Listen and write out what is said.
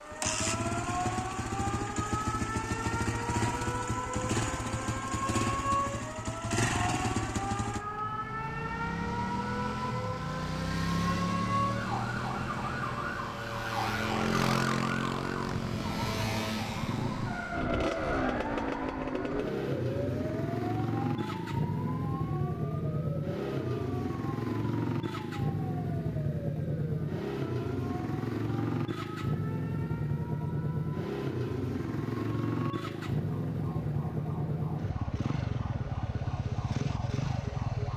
(no speech)